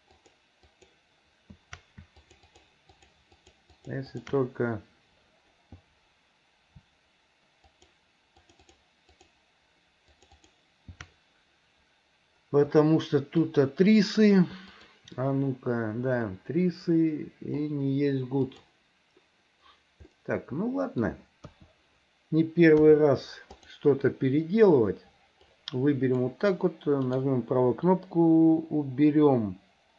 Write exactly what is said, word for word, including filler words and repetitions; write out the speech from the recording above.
Если только потому что тут атрисы, а ну-ка, да, трисы и не есть гуд. Так, ну ладно, не первый раз что-то переделывать. Выберем вот так вот, нажмем правую кнопку, уберем